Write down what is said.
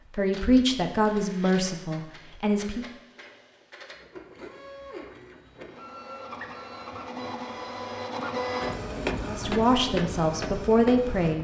For he preached that God was merciful, and his people. Must wash themselves before they prayed